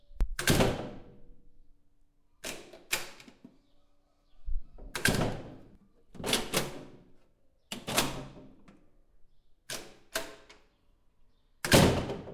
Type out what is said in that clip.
(no speech)